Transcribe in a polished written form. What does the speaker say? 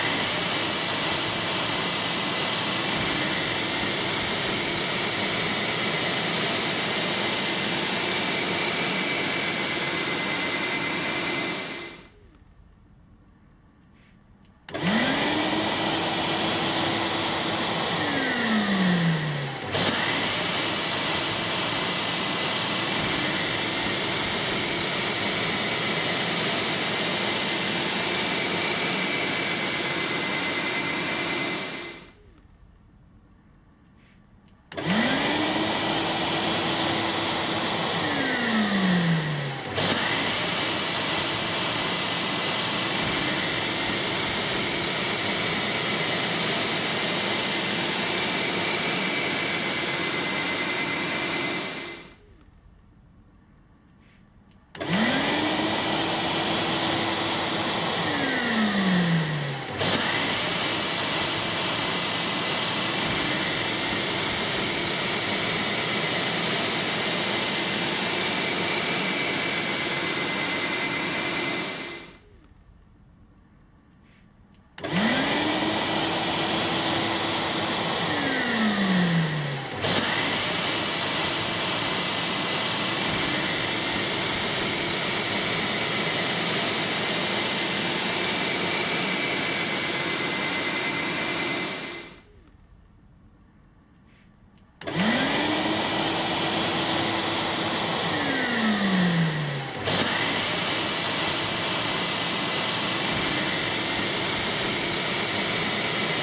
(no speech)